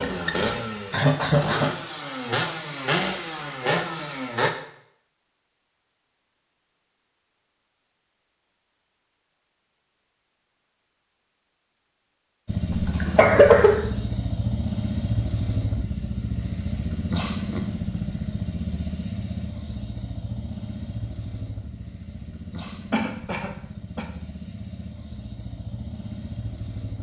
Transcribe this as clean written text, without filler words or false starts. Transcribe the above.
(no speech)